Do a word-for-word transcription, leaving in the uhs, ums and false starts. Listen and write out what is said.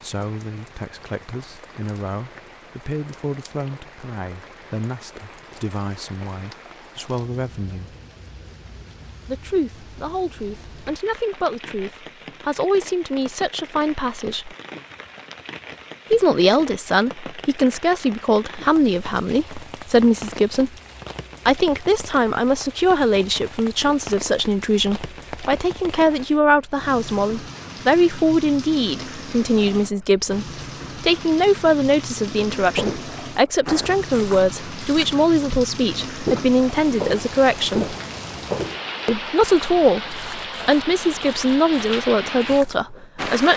So the tax collectors, in a row, appeared before the throne to pray their master to devise some way to swell the revenue. The truth, the whole truth, and nothing but the truth, has always seemed to me such a fine passage. "He's not the eldest son. He can scarcely be called Hamley of Hamley," said Missus Gibson. "I think this time I must secure her ladyship from the chances of such an intrusion, by taking care that you are out of the house, Molly." "Very forward indeed," continued Missus Gibson, taking no further notice of the interruption, except to strengthen the words, to which Molly's little speech had been intended as a correction. "Not at all," and Missus Gibson nodded a little at her daughter, as much